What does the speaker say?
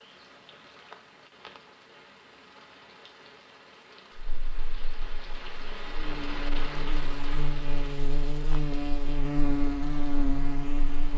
(no speech)